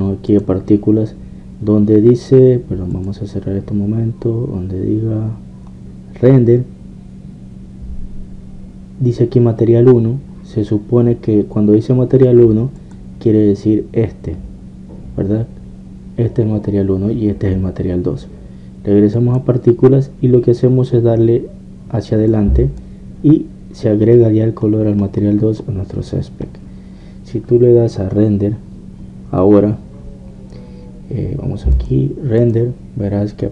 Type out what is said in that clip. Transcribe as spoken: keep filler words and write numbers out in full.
aquí a partículas donde dice, pero vamos a cerrar este momento, donde diga render, dice aquí material uno. Se supone que cuando dice material uno quiere decir este, ¿verdad? Este es el material uno y este es el material dos. Regresamos a partículas y lo que hacemos es darle hacia adelante y se agrega ya el color al material dos a nuestro césped. Si tú le das a render ahora, eh, vamos aquí, render, verás que